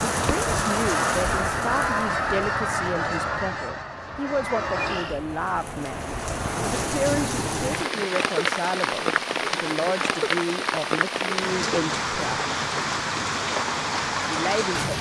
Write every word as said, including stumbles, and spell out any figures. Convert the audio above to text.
Prince knew that in spite of his delicacy and his prattle, he was what they called a live man, his appearance was perfectly reconcilable with a large degree of literary enterprise. He laid himself